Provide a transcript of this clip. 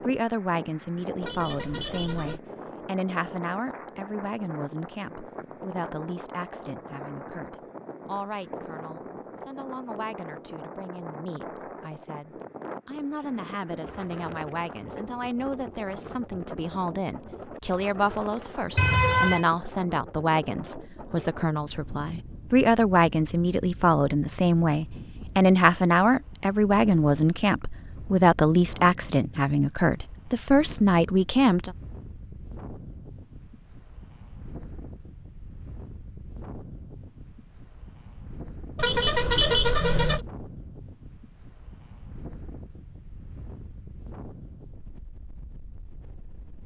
3 other wagons immediately followed in the same way, and in half an hour every wagon was in camp, without the least accident having occurred. "All right, Colonel. Send along a wagon or 2 to bring in the meat," I said. "I am not in the habit of sending out my wagons until I know that there is something to be hauled in. Kill your buffaloes first, and then I'll send out the wagons," was the Colonel's reply. 3 other wagons immediately followed in the same way, and in half an hour every wagon was in camp, without the least accident having occurred. The first night we camped